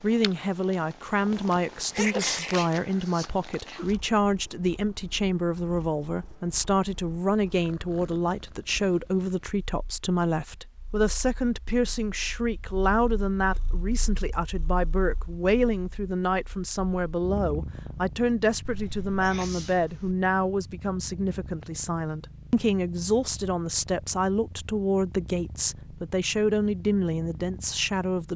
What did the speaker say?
Breathing heavily, I crammed my extinguished briar into my pocket, recharged the empty chamber of the revolver, and started to run again toward a light that showed over the treetops to my left. With a second piercing shriek louder than that recently uttered by Burke, wailing through the night from somewhere below, I turned desperately to the man on the bed, who now was become significantly silent. Sinking exhausted on the steps, I looked toward the gates, but they showed only dimly in the dense shadow of the